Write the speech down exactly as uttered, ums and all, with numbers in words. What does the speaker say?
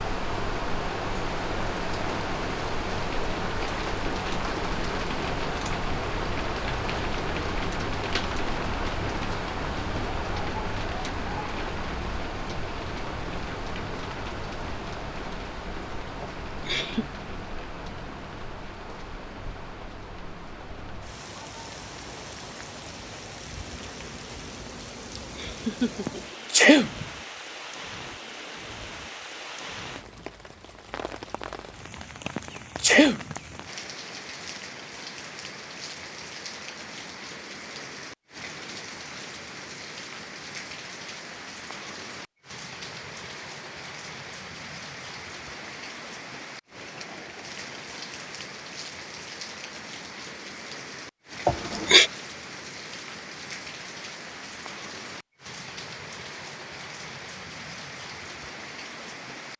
Chew. Chew.